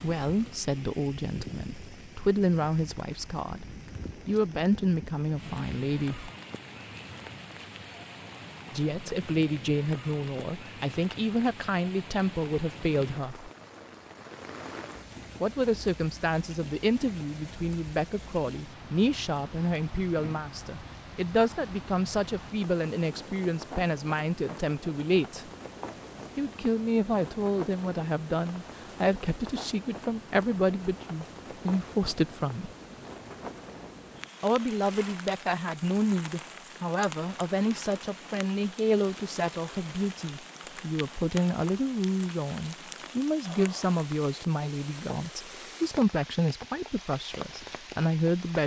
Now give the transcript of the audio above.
"Well," said the old gentleman, twiddling round his wife's card, "you are bent on becoming a fine lady." Yet if Lady Jane had known all, I think even her kindly temper would have failed her. What were the circumstances of the interview between Rebecca Crawley, nee Sharp, and her imperial master, it does not become such a feeble and inexperienced pen as mine to attempt to relate. "He would kill me if I told him what I have done. I have kept it a secret from everybody but you, and you forced it from me." Our beloved Rebecca had no need, however, of any such a friendly halo to set off her beauty. "You are putting a little rouge on. You must give some of yours to my Lady Blanche, whose complexion is quite preposterous, and I heard the